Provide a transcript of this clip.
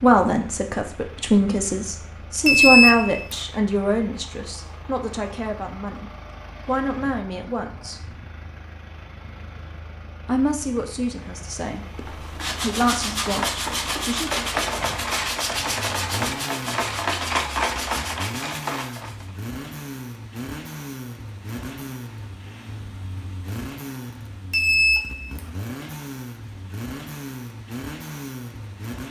"Well then," said Cuthbert between kisses, "since you are now rich and your own mistress, not that I care about the money, why not marry me at once?" "I must see what Susan has to say." He glanced at his watch.